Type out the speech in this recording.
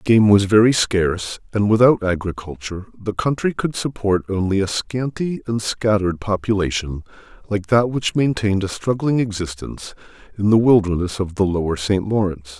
Game was very scarce, and without agriculture, the country could support only a scanty and scattered population, like that which maintained a struggling existence in the wilderness of the lower St. Lawrence.